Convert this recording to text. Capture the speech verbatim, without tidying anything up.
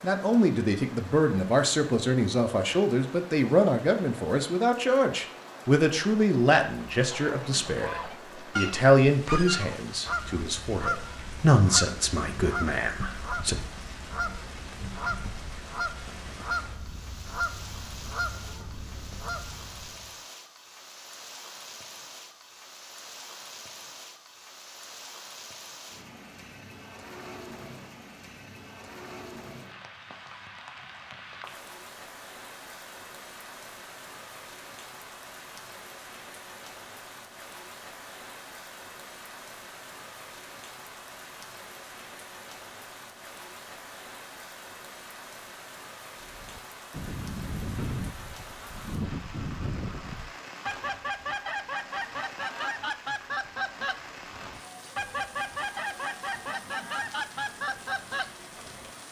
Not only do they take the burden of our surplus earnings off our shoulders, but they run our government for us without charge. With a truly Latin gesture of despair, the Italian put his hands to his forehead. Nonsense, my good man, said